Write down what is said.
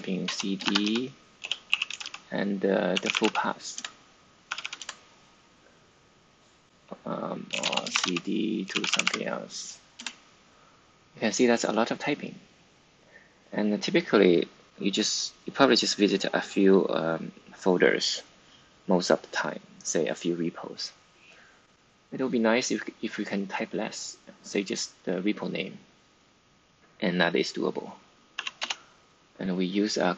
CD and the full path, or CD to something else. You can see that's a lot of typing. And typically, you probably just visit a few folders most of the time, say a few repos. It would be nice if you can type less, say just the repo name, and that is doable. And we use a